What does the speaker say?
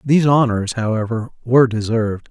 These honors, however, were deserved.